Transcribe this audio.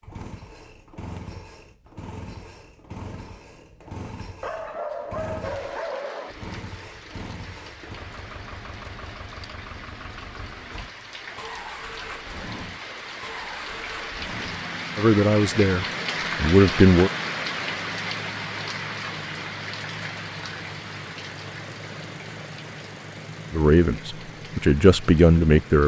Ever that I was there, it would have been worth. The ravens, which had just begun to make their